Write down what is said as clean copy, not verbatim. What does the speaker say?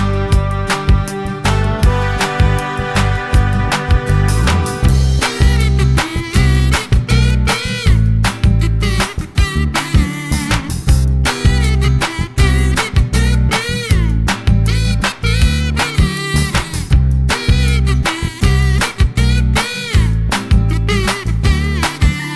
(no speech)